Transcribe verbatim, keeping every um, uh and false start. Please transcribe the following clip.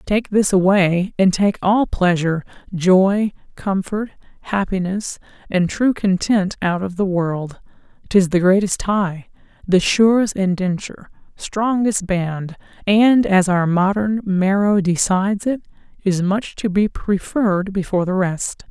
Take this away, and take all pleasure, joy, comfort, happiness, and true content out of the world. 'Tis the greatest tie, the surest indenture, strongest band, and, as our modern Marrow decides it, is much to be preferred before the rest.